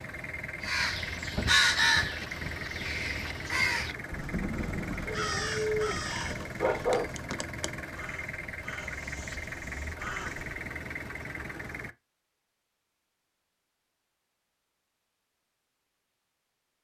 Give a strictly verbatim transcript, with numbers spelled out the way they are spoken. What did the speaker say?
(no speech)